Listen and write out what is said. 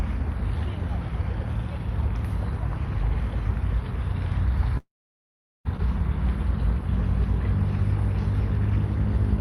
(no speech)